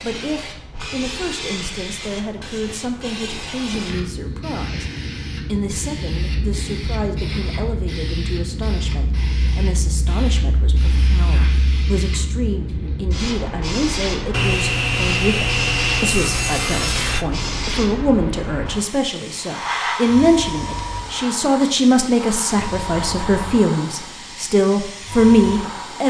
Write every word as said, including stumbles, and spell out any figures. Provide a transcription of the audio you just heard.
But if, in the first instance, there had occurred something which occasioned me surprise, in the second, this surprise became elevated into astonishment, and this astonishment was profound, was extreme. Indeed, I may say it was horrific. This was a delicate point for a woman to urge, especially so. In mentioning it, she saw that she must make a sacrifice of her feelings. Still, for me,